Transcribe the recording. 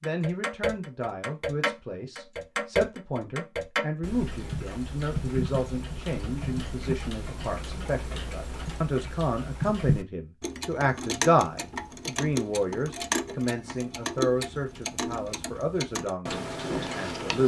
Then he returned the dial to its place, set the pointer, and removed it again to note the resultant change in the position of the parts affected by it. Santos Khan accompanied him to act as guide, the green warriors commencing a thorough search of the palace for other Zodongans and the loot.